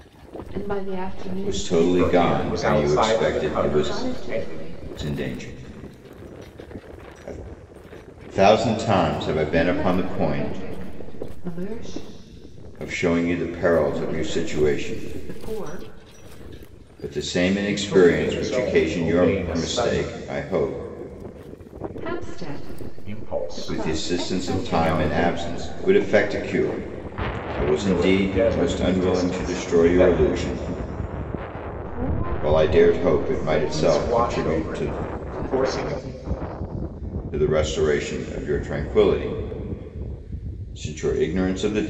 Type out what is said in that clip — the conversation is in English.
And by the afternoon, it was totally gone. How you expected it was in danger. 1,000 times have I been upon the point of showing you the perils of your situation. But the same inexperience which occasioned your mistake, I hope, with the assistance of time and absence, would effect a cure. I was indeed most unwilling to destroy your illusion, while I dared hope it might itself contribute to the restoration of your tranquility, since your ignorance of the